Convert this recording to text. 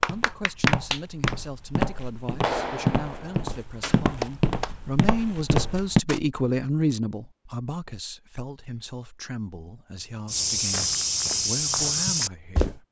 On the question of submitting himself to medical advice, which I now earnestly pressed upon him, Romayne was disposed to be equally unreasonable. Arbarchas felt himself tremble as he asked again, "Wherefore am I here?"